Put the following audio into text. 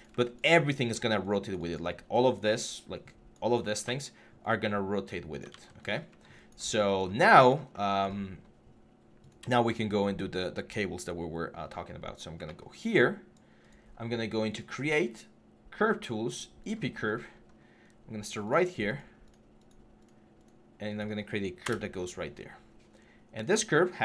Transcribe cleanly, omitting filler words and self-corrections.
but everything is gonna rotate with it. Like all of this, like all of these things are gonna rotate with it. Okay, so now now we can go and do the cables that we were talking about. So I'm gonna go here. I'm gonna go into create, curve tools, EP curve. I'm gonna start right here, and I'm gonna create a curve that goes right there. And this curve